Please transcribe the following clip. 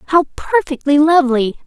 How perfectly lovely!